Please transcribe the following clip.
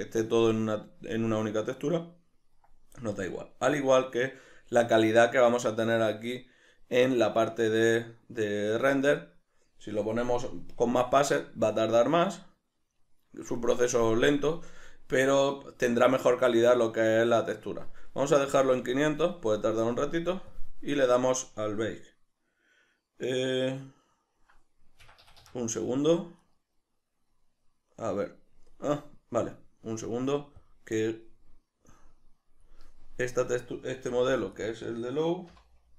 esté todo en una única textura, nos da igual. Al igual que la calidad que vamos a tener aquí en la parte de render. Si lo ponemos con más pases va a tardar más, es un proceso lento, pero tendrá mejor calidad lo que es la textura. Vamos a dejarlo en 500, puede tardar un ratito, y le damos al bake. Un segundo. A ver. Vale, un segundo. Que este modelo, que es el de low,